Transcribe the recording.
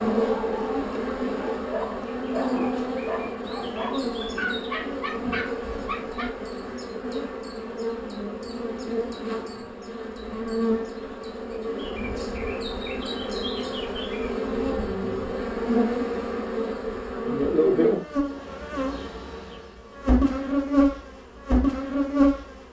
Little bit.